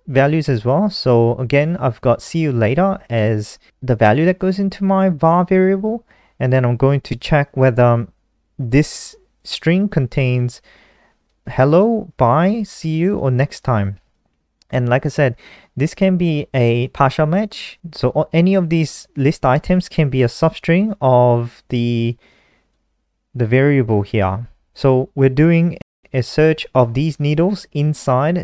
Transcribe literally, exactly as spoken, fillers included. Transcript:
values as well. So again, I've got see you later as the value that goes into my var variable, and then I'm going to check whether this string contains hello, bye, see you, or next time. And like I said, this can be a partial match. So any of these list items can be a substring of the the variable here. So we're doing a search of these needles inside